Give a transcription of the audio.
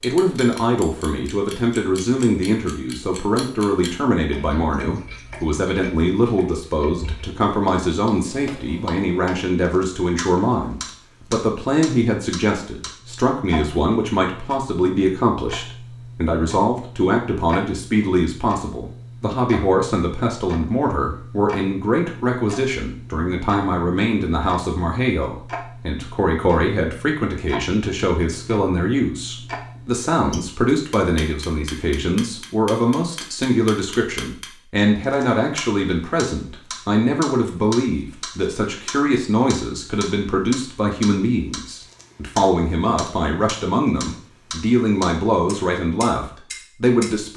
It would have been idle for me to have attempted resuming the interview so peremptorily terminated by Marnu, who was evidently little disposed to compromise his own safety by any rash endeavors to ensure mine. But the plan he had suggested struck me as one which might possibly be accomplished, and I resolved to act upon it as speedily as possible. The hobby horse and the pestle and mortar were in great requisition during the time I remained in the house of Marheyo, and Korikori had frequent occasion to show his skill in their use. The sounds produced by the natives on these occasions were of a most singular description, and had I not actually been present, I never would have believed that such curious noises could have been produced by human beings. And following him up, I rushed among them, dealing my blows right and left. They would disperse